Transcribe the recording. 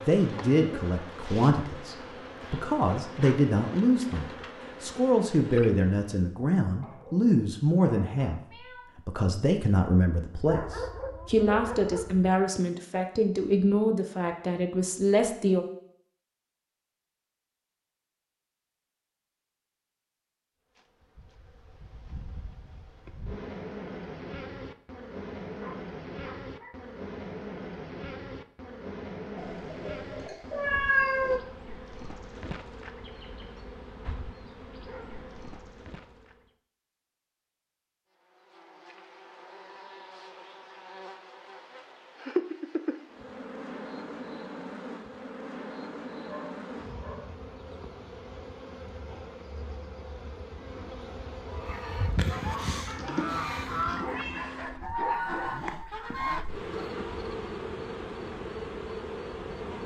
They did collect quantities because they did not lose them. Squirrels who bury their nuts in the ground lose more than half because they cannot remember the place. He laughed at his embarrassment, affecting to ignore the fact that it was less the